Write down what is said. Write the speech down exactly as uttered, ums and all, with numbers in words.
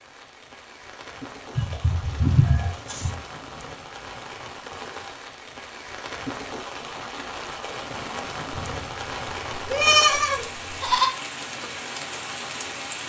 (no speech)